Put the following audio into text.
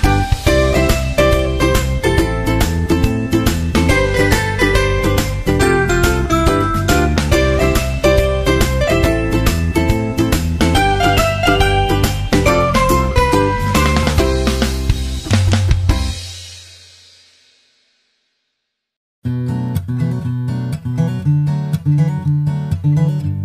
(no speech)